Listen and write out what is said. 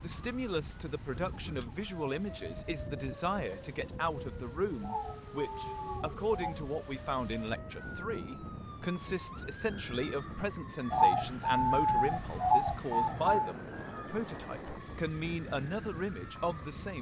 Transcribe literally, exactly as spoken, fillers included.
The stimulus to the production of visual images is the desire to get out of the room, which, according to what we found in Lecture three, consists essentially of present sensations and motor impulses caused by them. Prototype can mean another image of the same